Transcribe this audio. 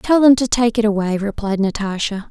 "Tell them to take it away," replied Natasha.